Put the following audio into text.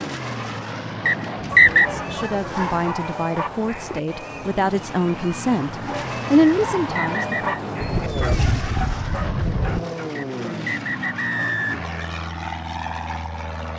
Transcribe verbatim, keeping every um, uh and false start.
Should have combined to divide a fourth state without its own consent, and in recent times the